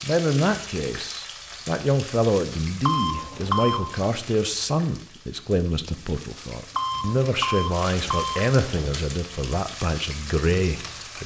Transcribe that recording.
Then in that case, that young fellow at Dundee is Michael Carstairs' son, exclaimed Mr. Portlethorpe. Never stray my eyes for anything as I did for that batch of grey